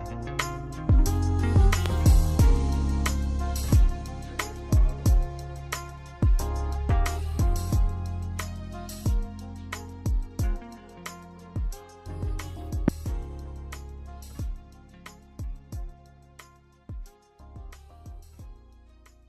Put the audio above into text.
(no speech)